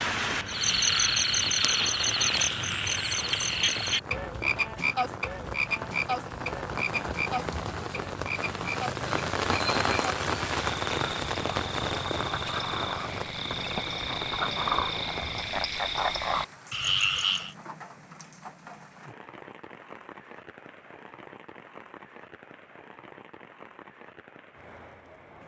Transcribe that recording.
(no speech)